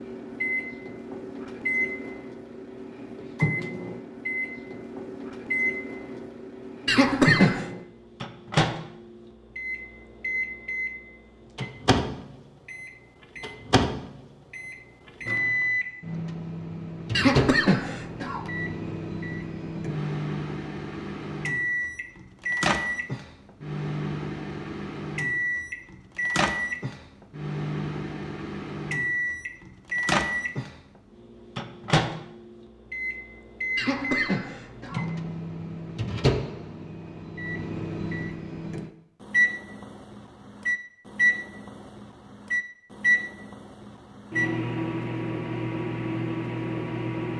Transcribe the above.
(no speech)